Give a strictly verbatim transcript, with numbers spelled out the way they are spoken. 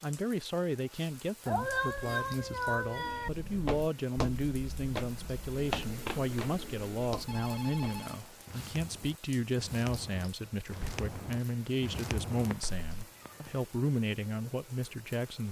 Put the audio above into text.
"I'm very sorry they can't get them," replied Missus Bardolph, "but if you law gentlemen do these things on speculation, why you must get a loss now and then, you know." "I can't speak to you just now, Sam," said Mister Pickwick. "I am engaged at this moment, Sam." Help ruminating on what Mister Jackson's